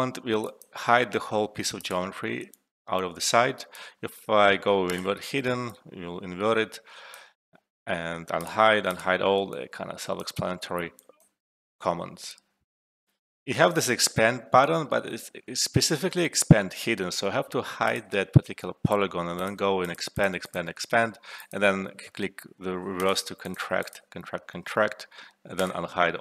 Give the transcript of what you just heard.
will hide the whole piece of geometry out of the side. If I go invert hidden, we'll invert it and unhide all the kind of self-explanatory commands. You have this expand button, but it's specifically expand hidden, so I have to hide that particular polygon and then go and expand, and then click the reverse to contract, and then unhide